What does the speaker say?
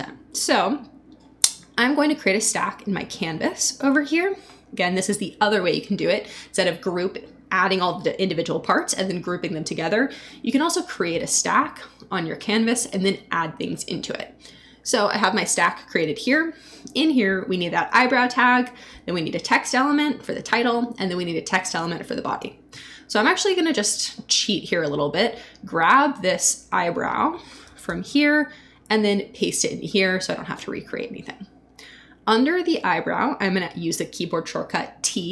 So I'm going to create a stack in my canvas over here. Again, this is the other way you can do it. Instead of adding all the individual parts and then grouping them together, you can also create a stack on your canvas and then add things into it. So I have my stack created here. In here, we need that eyebrow tag, then we need a text element for the title, and then we need a text element for the body. So I'm actually gonna just cheat here a little bit, grab this eyebrow from here, and then paste it in here so I don't have to recreate anything. Under the eyebrow, I'm gonna use the keyboard shortcut T